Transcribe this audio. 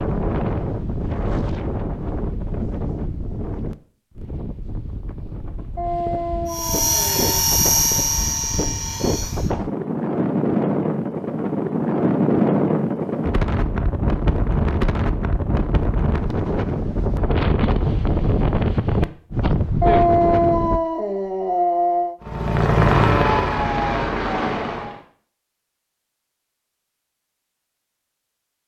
(no speech)